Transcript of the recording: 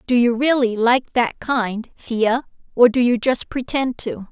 Do you really like that kind, Thea, or do you just pretend to?